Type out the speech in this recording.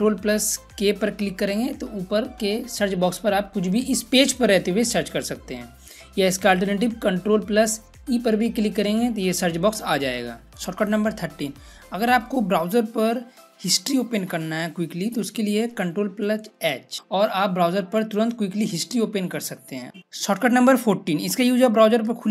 Ctrl+K पर click करेंगे तो ऊपर के सर्च बॉक्स पर आप कुछ भी इस पेज पर रहते हुए सर्च कर सकते हैं, या इसका अल्टरनेटिव Ctrl+E पर भी क्लिक करेंगे तो ये सर्च बॉक्स आ जाएगा। शॉर्टकट नंबर 13, अगर आपको ब्राउज़र पर हिस्ट्री ओपन करना है क्विकली तो उसके लिए Ctrl+H और आप ब्राउज़र पर तुरंत क्विकली हिस्ट्री ओपन कर सकते हैं। शॉर्टकट नंबर 14, इसका यूज आप ब्राउज़र पर